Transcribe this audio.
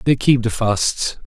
They keep the fasts.